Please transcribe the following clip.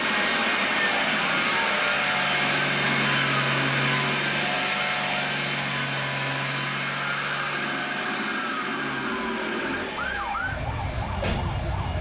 (no speech)